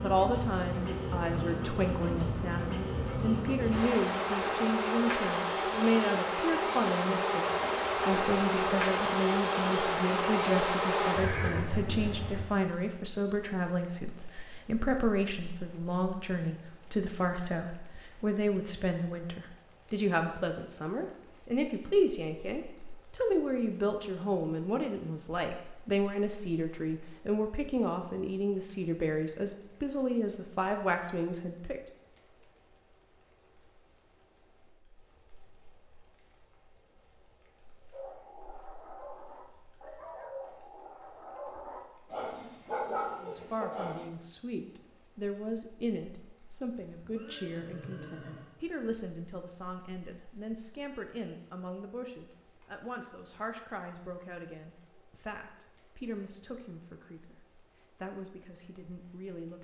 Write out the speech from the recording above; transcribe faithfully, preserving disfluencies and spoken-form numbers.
But all the time his eyes were twinkling and snapping, and Peter knew that these changes in appearance were made out of pure fun and mischief. Also he discovered that many of the most beautifully dressed of his feathered friends had changed their finery for sober traveling suits, in preparation for the long journey to the far south, where they would spend the winter. "Did you have a pleasant summer? And if you please, Yank-Yank, tell me where you built your home and what it was like." They were in a cedar tree, and were picking off and eating the cedar berries as busily as the five waxwings had picked. It was far from being sweet. There was in it something of good cheer and contentment. Peter listened until the song ended, and then scampered in among the bushes. At once those harsh cries broke out again. In fact, Peter mistook him for Creaker. That was because he didn't really look